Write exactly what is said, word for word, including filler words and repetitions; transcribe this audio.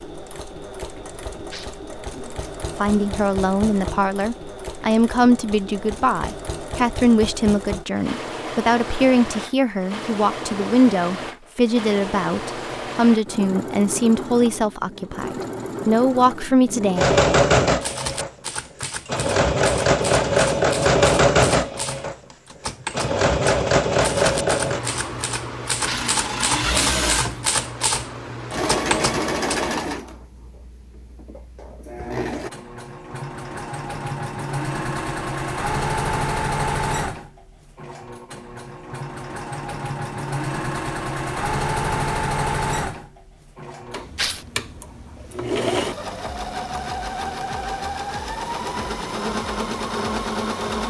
Finding her alone in the parlor, "I am come to bid you goodbye." Catherine wished him a good journey. Without appearing to hear her, he walked to the window, fidgeted about, hummed a tune, and seemed wholly self-occupied. "No walk for me today."